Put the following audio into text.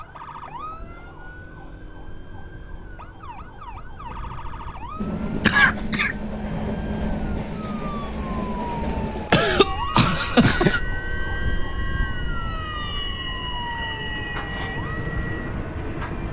(no speech)